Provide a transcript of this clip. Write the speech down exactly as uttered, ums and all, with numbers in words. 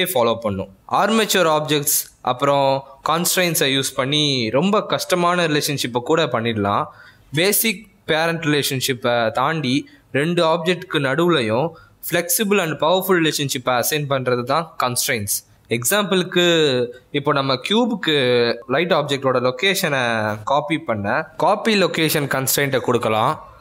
Follow பண்ணும். Armature objects அப்புறம் கான்ஸ்ட்ரெயின்ஸை use பண்ணி ரொம்ப கஷ்டமான ரிலேஷன்ஷிப்பை கூட பண்ணிடலாம். பேசிக் பேரண்ட் ரிலேஷன்ஷிப்பை தாண்டி ரெண்டு ஆப்ஜெக்ட்டுக்கு நடுவுலையும் ஃப்ளெக்சிபிள் அண்ட் பவர்ஃபுல் ரிலேஷன்ஷிப்பை அசைன் பண்ணுறது தான் கான்ஸ்ட்ரெயின்ஸ். எக்ஸாம்பிளுக்கு இப்போ நம்ம கியூபுக்கு லைட் ஆப்ஜெக்டோட லொக்கேஷனை காப்பி பண்ண காப்பி லொக்கேஷன் கன்ஸ்ட்ரெயின்ட்டை கொடுக்கலாம்.